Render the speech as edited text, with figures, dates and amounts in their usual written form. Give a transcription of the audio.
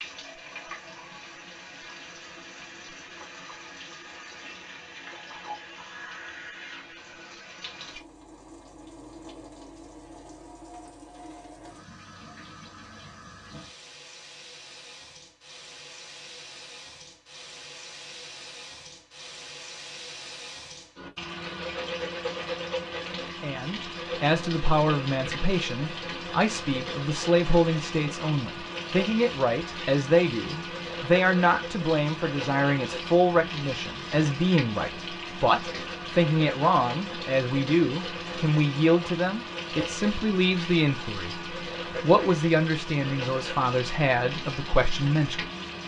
And, as to the power of emancipation, I speak of the slaveholding states only. Thinking it right, as they do, they are not to blame for desiring its full recognition as being right. But, thinking it wrong, as we do, can we yield to them? It simply leaves the inquiry, what was the understanding those fathers had of the question mentioned?